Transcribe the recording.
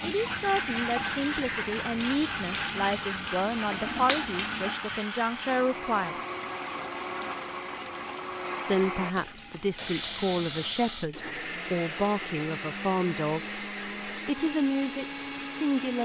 It is certain that simplicity and neatness likely were not the qualities which the conjuncture required. Then perhaps the distant call of a shepherd or barking of a farm dog. It is a music singular